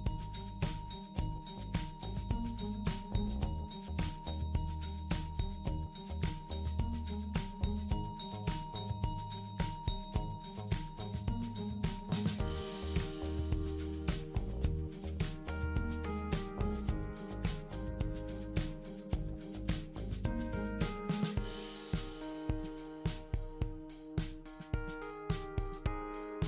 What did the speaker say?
(no speech)